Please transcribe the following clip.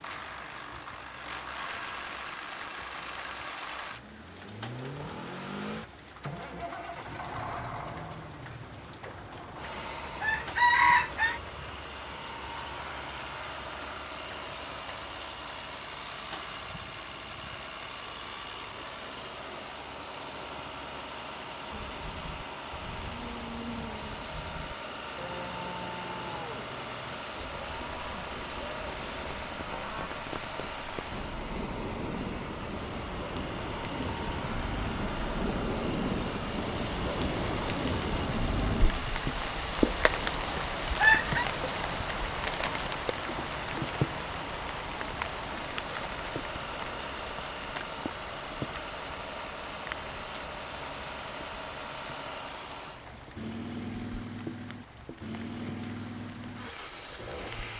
(no speech)